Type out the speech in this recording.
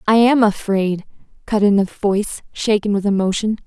I am afraid, cut in a voice shaken with emotion.